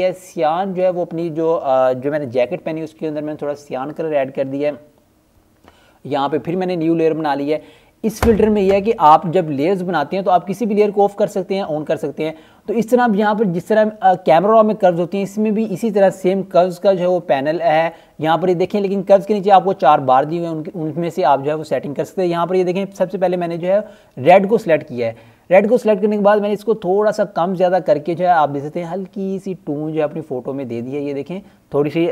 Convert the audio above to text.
सियान जो है वो अपनी जो मैंने जैकेट पहनी उसके अंदर मैंने थोड़ा सियान कलर ऐड कर दिया है। यहाँ पे फिर मैंने न्यू लेयर बना ली है। इस फिल्टर में यह है कि आप जब लेयर्स बनाते हैं तो आप किसी भी लेयर को ऑफ कर सकते हैं, ऑन कर सकते हैं। तो इस तरह यहाँ पर जिस तरह कैमरा रॉ में कर्व्स होती हैं, इसमें भी इसी तरह सेम कर्व्स का जो है वो पैनल है। यहाँ पर ये देखें, लेकिन कर्व्स के नीचे आपको 4 बार दिए हुए हैं, उनमें से आप जो है वो सेटिंग कर सकते हैं। यहाँ पर ये देखें, सबसे पहले मैंने जो है रेड को सिलेक्ट किया है। रेड को सिलेक्ट करने के बाद मैंने इसको थोड़ा सा कम ज़्यादा करके जो है आप देख सकते हैं हल्की सी टून जो है अपनी फ़ोटो में दे दी है। ये देखें थोड़ी सी